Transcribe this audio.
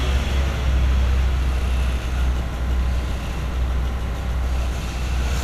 (no speech)